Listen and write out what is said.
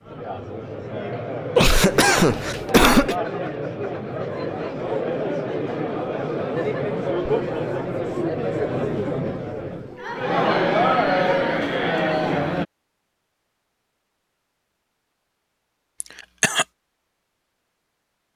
(no speech)